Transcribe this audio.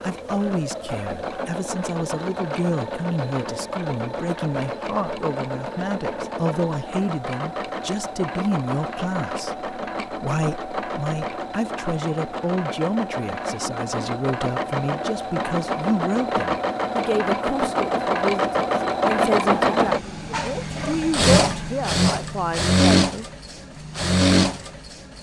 I've always cared, ever since I was a little girl coming here to school and breaking my heart over mathematics, although I hated them, just to be in your class. Why, I've treasured up old geometry exercises you wrote out for me just because you wrote them. He gave a cross look at the visitors and says into black, "What do you want here, my fine fellow?"